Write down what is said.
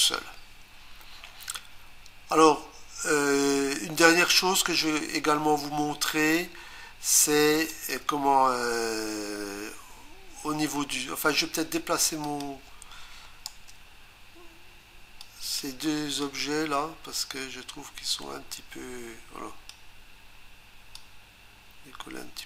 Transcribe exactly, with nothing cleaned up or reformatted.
seul. Alors, euh, une dernière chose que je vais également vous montrer, c'est comment euh, au niveau du... Enfin, je vais peut-être déplacer mon... ces deux objets là, parce que je trouve qu'ils sont un petit peu... Voilà. Décoller un petit